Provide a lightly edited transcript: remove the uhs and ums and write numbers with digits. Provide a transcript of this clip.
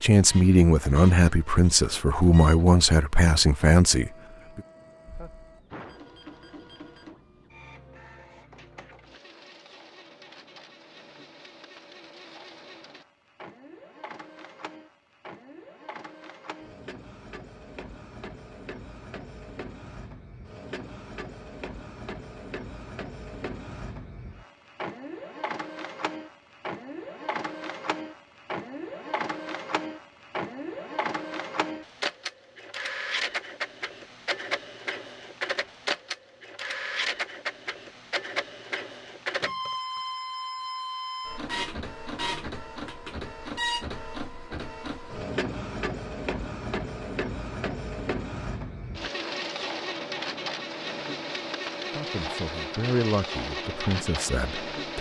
chance meeting with an unhappy princess for whom I once had a passing fancy. So very lucky, the princess said.